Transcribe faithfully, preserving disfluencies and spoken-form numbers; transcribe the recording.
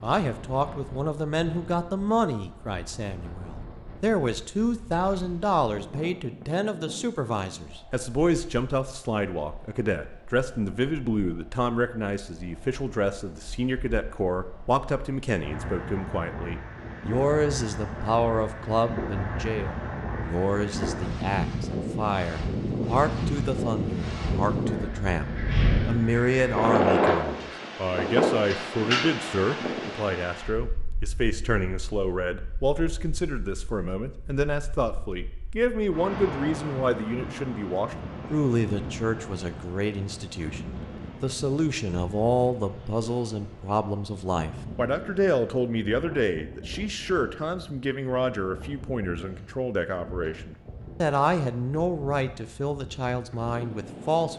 "I have talked with one of the men who got the money," cried Samuel. "There was two thousand dollars paid to ten of the supervisors." As the boys jumped off the slidewalk, a cadet, dressed in the vivid blue that Tom recognized as the official dress of the Senior Cadet Corps, walked up to McKenny and spoke to him quietly. "Yours is the power of club and jail. Yours is the axe and fire. Hark to the thunder, hark to the tramp. A myriad army comes." "I guess I sort of did, sir," replied Astro, his face turning a slow red. Walters considered this for a moment, and then asked thoughtfully, "Give me one good reason why the unit shouldn't be washed." "Truly, the church was a great institution. The solution of all the puzzles and problems of life." "Why, Doctor Dale told me the other day that she's sure Tom's been giving Roger a few pointers on control deck operation." "That I had no right to fill the child's mind with false